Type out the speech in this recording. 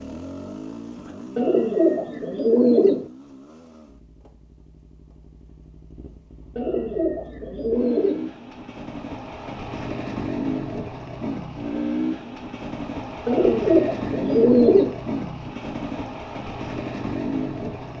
(no speech)